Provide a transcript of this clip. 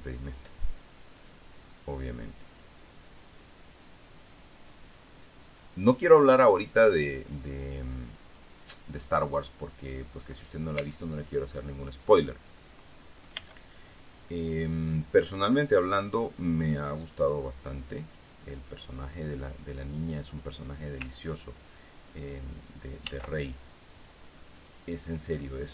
perimeta, obviamente. No quiero hablar ahorita de Star Wars porque pues que si usted no la ha visto no le quiero hacer ningún spoiler. Personalmente hablando me ha gustado bastante. El personaje de la niña es un personaje delicioso, de Rey. Es en serio, es